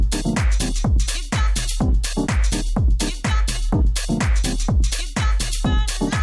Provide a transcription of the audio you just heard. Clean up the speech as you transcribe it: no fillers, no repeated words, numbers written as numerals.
(no speech)